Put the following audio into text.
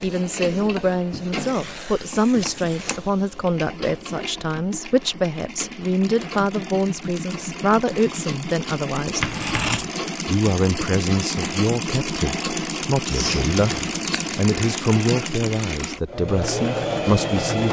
Even Sir Hildebrand himself put some restraint upon his conduct at such times, which perhaps rendered Father Vaughan's presence rather irksome than otherwise. You are in presence of your captive, not your jailer, and it is from your fair eyes that De Bracy must receive